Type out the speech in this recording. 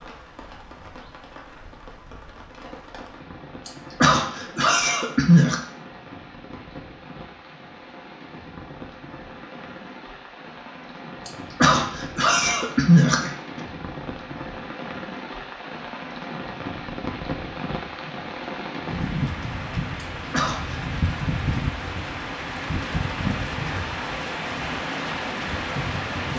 (no speech)